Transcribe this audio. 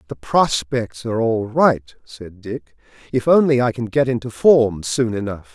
"The prospects are all right," said Dick. "If only I can get into form soon enough."